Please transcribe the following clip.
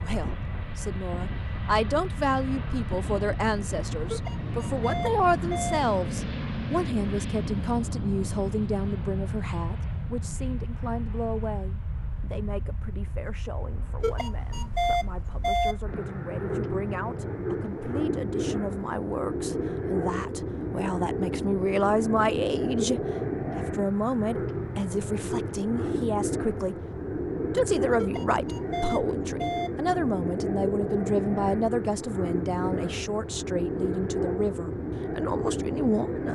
Well, said Nora, I don't value people for their ancestors, but for what they are themselves. One hand was kept in constant use holding down the brim of her hat, which seemed inclined to blow away. They make a pretty fair showing for one man, but my publishers are getting ready to bring out a complete edition of my works, and that makes me realize my age. After a moment, as if reflecting, he asked quickly, Does either of you write poetry? Another moment, and they would have been driven by another gust of wind down a short street leading to the river. And almost anyone